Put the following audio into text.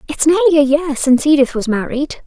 It's nearly a year since Edith was married.